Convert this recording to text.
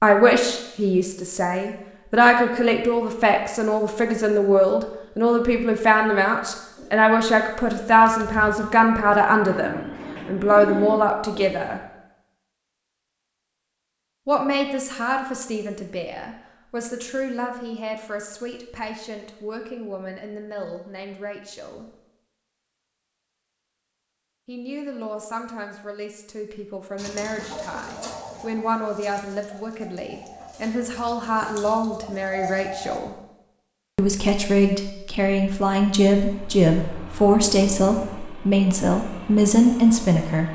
"I wish," he used to say, "that I could collect all the facts and all the figures in the world, and all the people who found them out, and I wish I could put 1,000 pounds of gunpowder under them, and blow them all up together." What made this hard for Stephen to bear was the true love he had for a sweet, patient, working woman in the mill named Rachel. He knew the law sometimes released two people from the marriage tie when one or the other lived wickedly, and his whole heart longed to marry Rachel. He was ketch-rigged, carrying flying jib, fore staysail, mainsail, mizzen, and spinnaker.